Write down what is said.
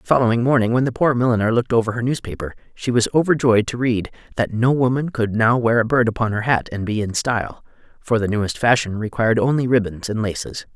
Following morning, when the poor milliner looked over her newspaper, she was overjoyed to read that no woman could now wear a bird upon her hat and be in style, for the newest fashion required only ribbons and laces.